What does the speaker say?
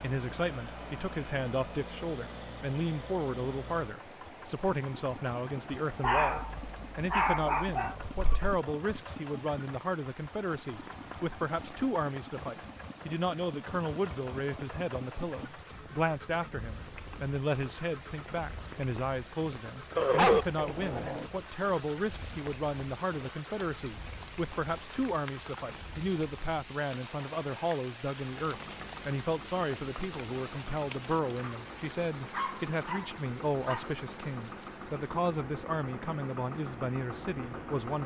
In his excitement, he took his hand off Dick's shoulder and leaned forward a little farther, supporting himself now against the earthen wall. And if he could not win, what terrible risks he would run in the heart of the Confederacy, with perhaps 2 armies to fight. He did not know that Colonel Woodville raised his head on the pillow, glanced after him, and then let his head sink back, and his eyes close again. And if he could not win, what terrible risks he would run in the heart of the Confederacy, with perhaps 2 armies to fight. He knew that the path ran in front of other hollows dug in the earth, and he felt sorry for the people who were compelled to burrow in them. She said, "It hath reached me, O auspicious king, that the cause of this army coming upon Isbanir city was one